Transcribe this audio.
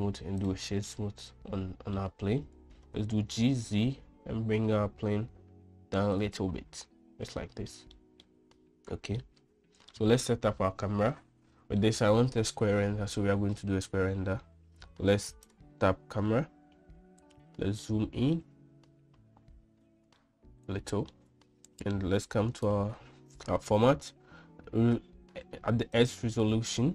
and do a shade smooth on our plane. Let's do GZ and bring our plane down a little bit, just like this. Okay, so let's set up our camera. With this, I want a square render, so we are going to do a square render. Let's tap camera, let's zoom in a little, and let's come to our format at the S resolution.